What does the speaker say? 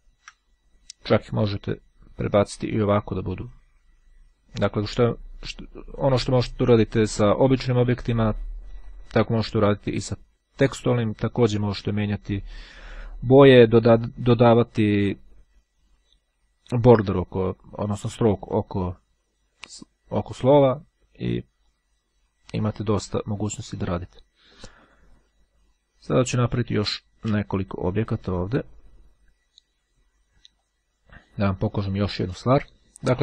Čak možete prebaciti i ovako da budu. Dakle, ono što možete uraditi sa običnim objektima, tako možete uraditi i sa tekstualnim. Također možete mijenjati boje, dodavati border odnosno stroke oko slova i imate dosta mogućnosti da radite. Sada ću napraviti još nekoliko objekata ovdje. Da vam pokažem još jednu stvar. Dakle,